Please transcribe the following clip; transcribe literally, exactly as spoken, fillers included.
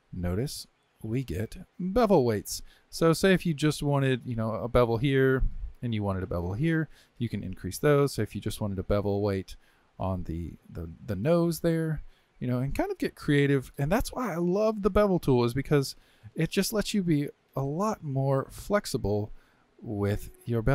notice we get bevel weights. So say if you just wanted, you know, a bevel here and you wanted a bevel here, you can increase those. So if you just wanted a bevel weight on the, the, the nose there, you know, and kind of get creative. And that's why I love the bevel tool, is because it just lets you be a lot more flexible with your bevel.